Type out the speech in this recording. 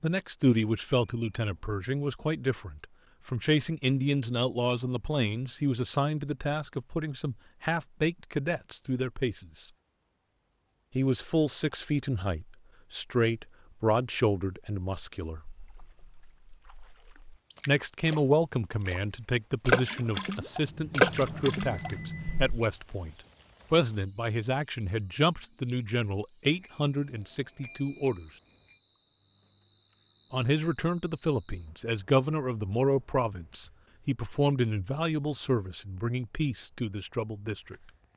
The next duty which fell to Lieutenant Pershing was quite different. From chasing Indians and outlaws on the plains, he was assigned to the task of putting some half-baked cadets through their paces. He was full 6 feet in height, straight, broad-shouldered, and muscular. Next came a welcome command to take the position of Assistant Instructor of Tactics at West Point. The President, by his action, had jumped the new general 862 orders. On his return to the Philippines as governor of the Moro Province, he performed an invaluable service in bringing peace to this troubled district.